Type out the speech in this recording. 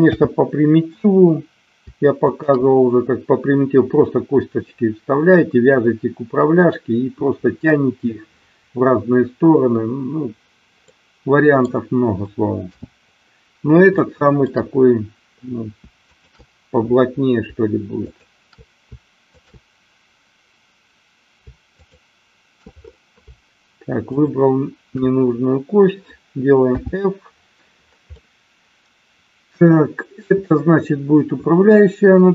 Конечно, по примитиву я показывал уже, как по примитиву просто косточки вставляете, вяжете к управляшке и просто тянете их в разные стороны. Ну, вариантов много, словом. Но этот самый такой, ну, поплотнее, что ли, будет. Так, выбрал ненужную кость. Делаем F. Так, это значит будет управляющая.